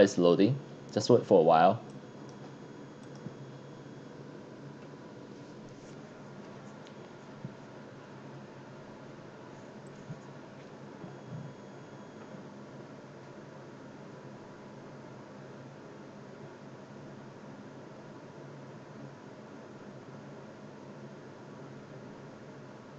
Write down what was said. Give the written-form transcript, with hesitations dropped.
It's loading. Just wait for a while.